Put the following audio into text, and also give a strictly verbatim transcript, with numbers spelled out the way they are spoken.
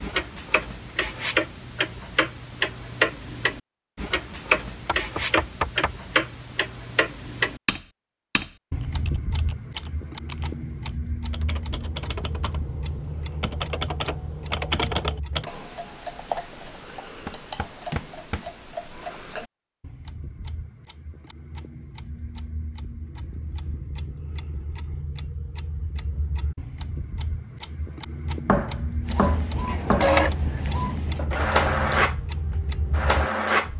(no speech)